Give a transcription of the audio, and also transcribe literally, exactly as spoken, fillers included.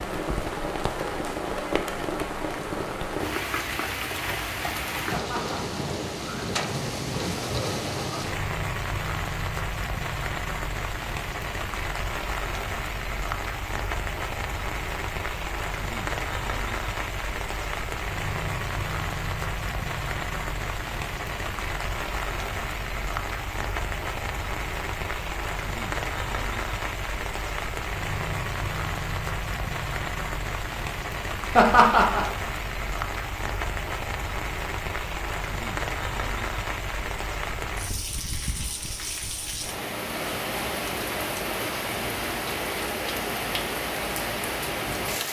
(no speech)